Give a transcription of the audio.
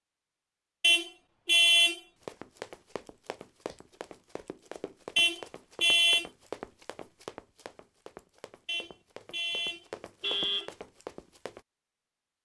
(no speech)